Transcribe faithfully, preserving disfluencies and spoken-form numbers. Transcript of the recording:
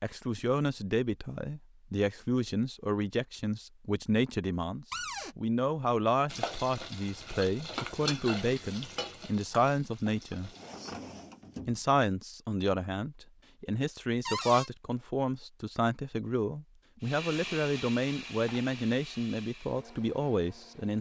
exclusiones debitae, the exclusions or rejections which nature demands, we know how large a part these play, according to Bacon, in the science of nature. In science, on the other hand, in history so far as it conforms to scientific rule, we have a literary domain where the imagination may be thought to be always an